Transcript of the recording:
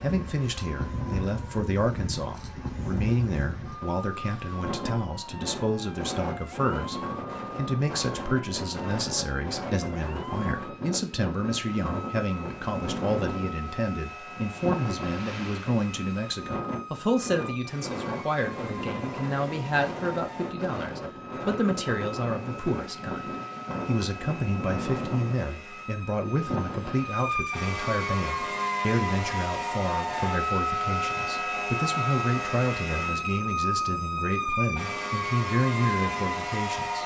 Having finished here, they left for the Arkansas, remaining there while their captain went to Taos to dispose of their stock of furs, and to make such purchases of necessaries as the men required. In September, Mr. Young, having accomplished all that he had intended, informed his men that he was going to New Mexico. A full set of the utensils required for the game can now be had for about $50, but the materials are of the poorest kind. He was accompanied by 15 men, and brought with him a complete outfit for the entire band, dared to venture out far from their fortifications. But this was no great trial to them, as game existed in great plenty and came very near their fortifications.